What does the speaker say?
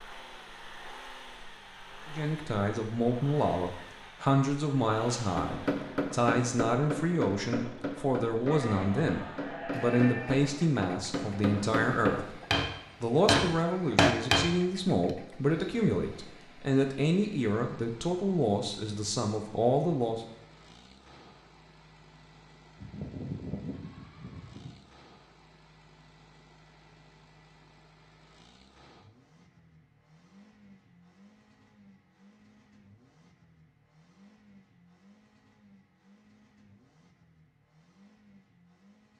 Gigantic tides of molten lava, hundreds of miles high, tides not in free ocean, for there was none then, but in the pasty mass of the entire earth. The loss of revolution is exceedingly small, but it accumulates, and at any era the total loss is the sum of all the loss.